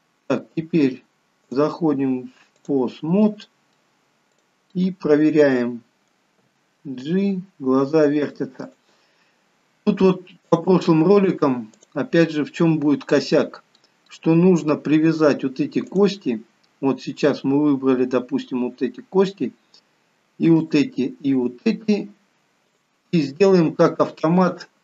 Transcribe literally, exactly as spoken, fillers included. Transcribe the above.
Так, теперь заходим в POS-мод и проверяем G, глаза вертятся. Тут вот по прошлым роликам, опять же, в чем будет косяк, что нужно привязать вот эти кости. Вот сейчас мы выбрали, допустим, вот эти кости, и вот эти, и вот эти, и сделаем как автомат